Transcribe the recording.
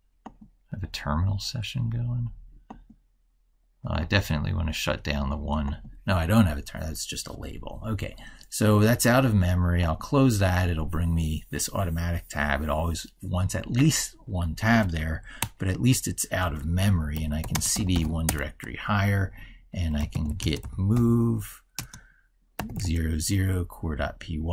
I have a terminal session going. Oh, I definitely want to shut down the one. No, I don't have a terminal. That's just a label. Okay, so that's out of memory. I'll close that. It'll bring me this automatic tab. It always wants at least one tab there, but at least it's out of memory, and I can cd one directory higher, and I can git move 00 core.py.